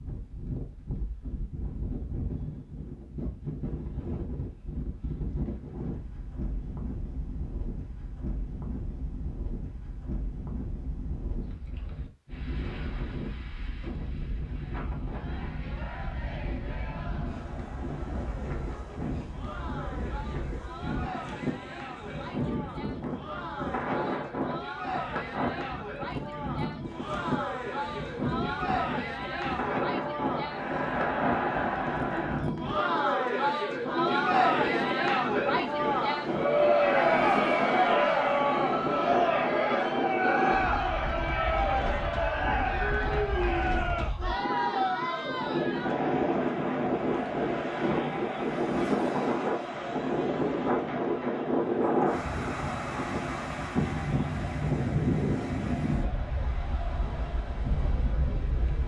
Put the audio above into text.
(no speech)